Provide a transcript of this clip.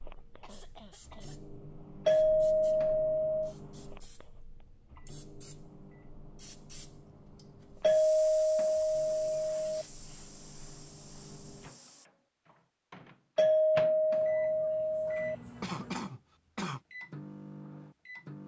(no speech)